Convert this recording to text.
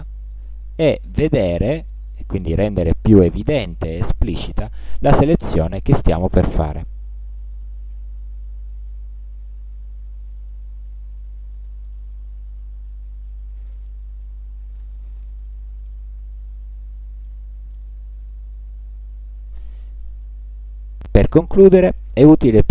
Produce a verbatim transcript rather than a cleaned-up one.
è vedere, e quindi rendere più evidente e esplicita, la selezione che stiamo per fare. Per concludere, è utile